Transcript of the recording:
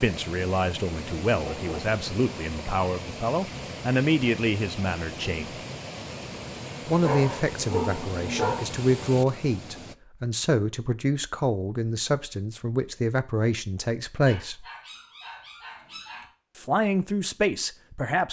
Vince realized only too well that he was absolutely in the power of the fellow, and immediately his manner changed. One of the effects of evaporation is to withdraw heat, and so to produce cold in the substance from which the evaporation takes place. Flying through space, perhaps